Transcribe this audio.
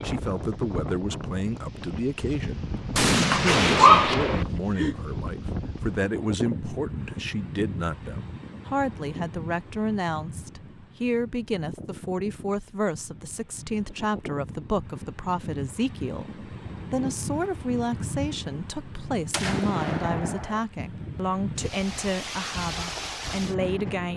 She felt that the weather was playing up to the occasion. It was an important morning of her life, for that it was important she did not doubt. Hardly had the rector announced, "Here beginneth the 44th verse of the 16th chapter of the book of the prophet Ezekiel," then a sort of relaxation took place in the mind I was attacking. Longed to enter Ahava, and laid again